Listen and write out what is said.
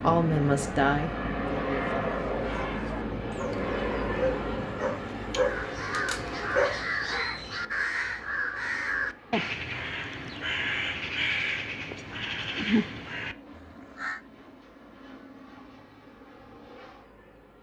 All men must die.